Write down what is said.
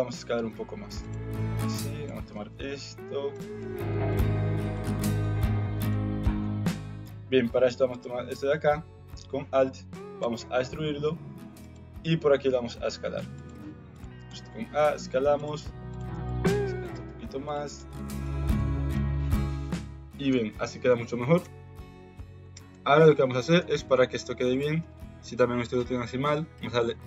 Vamos a escalar un poco más. Así, vamos a tomar esto. Bien, para esto vamos a tomar esto de acá. Con Alt vamos a destruirlo. Y por aquí lo vamos a escalar. Con A escalamos. Un poquito más. Y bien, así queda mucho mejor. Ahora lo que vamos a hacer es, para que esto quede bien, si también ustedes lo tienen así mal, vamos a darle